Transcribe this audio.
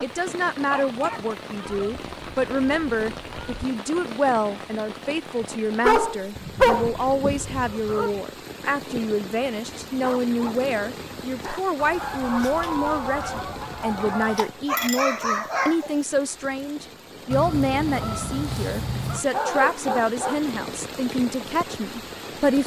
It does not matter what work you do, but remember, if you do it well and are faithful to your master, you will always have your reward. After you had vanished, no one knew where, your poor wife grew more and more wretched, and would neither eat nor drink. Anything so strange? The old man that you see here set traps about his hen house, thinking to catch me. But he